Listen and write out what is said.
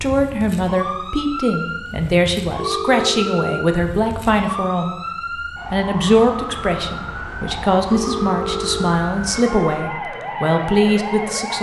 George and her mother peeped in, and there she was, scratching away with her black pinafore on, and an absorbed expression which caused Mrs. March to smile and slip away, well pleased with the success.